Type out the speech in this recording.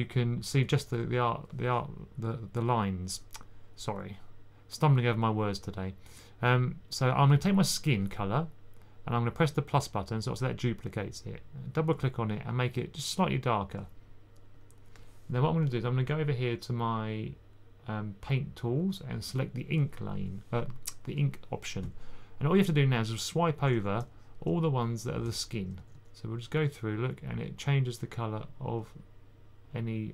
you can see just the lines. Sorry, stumbling over my words today. So I'm going to take my skin colour and I'm going to press the plus button so that duplicates it. Double click on it and make it just slightly darker. Then what I'm going to do is I'm going to go over here to my paint tools and select the ink lane, the ink option. And all you have to do now is just swipe over all the ones that are the skin. So we'll just go through, look, and it changes the colour of any